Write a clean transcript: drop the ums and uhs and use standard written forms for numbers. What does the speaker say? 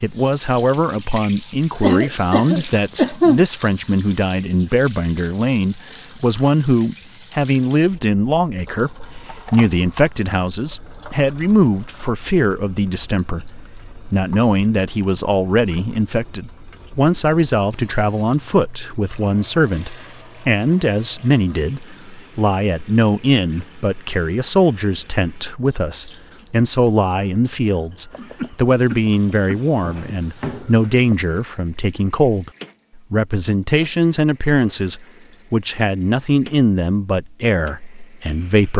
It was, however, upon inquiry found that this Frenchman who died in Bearbinder Lane was one who, having lived in Longacre, near the infected houses, had removed for fear of the distemper, not knowing that he was already infected. Once I resolved to travel on foot with one servant, and, as many did, lie at no inn, but carry a soldier's tent with us, and so lie in the fields, the weather being very warm, and no danger from taking cold. Representations and appearances which had nothing in them but air and vapor.